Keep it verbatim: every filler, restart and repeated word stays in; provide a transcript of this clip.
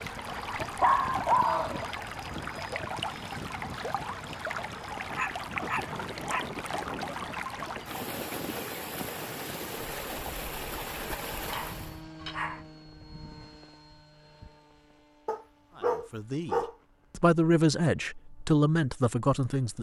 For thee, by the river's edge, to lament the forgotten things that